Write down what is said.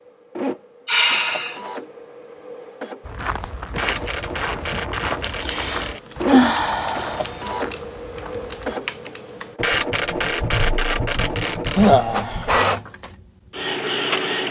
(no speech)